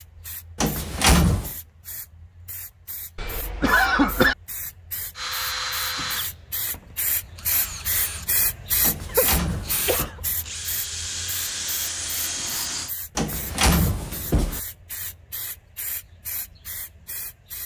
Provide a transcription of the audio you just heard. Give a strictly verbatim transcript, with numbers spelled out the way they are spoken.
(no speech)